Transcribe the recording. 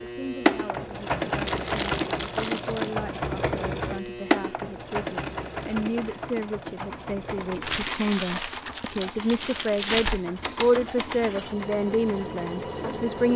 Cinderella had just returned a little light crossway in front of the house it had quitted, and knew that Sir Richard had safely reached his chamber, because of Mr. Frere's regiment, ordered for service in Van Diemen's Land, was bringing